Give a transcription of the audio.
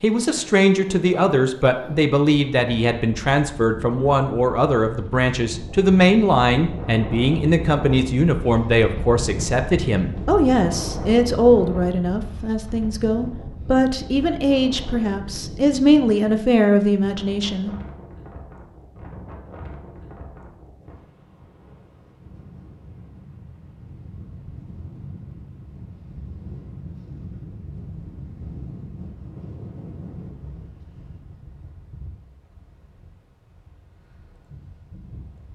He was a stranger to the others, but they believed that he had been transferred from one or other of the branches to the main line, and being in the company's uniform, they of course accepted him. Oh yes, it's old right enough, as things go. But even age, perhaps, is mainly an affair of the imagination.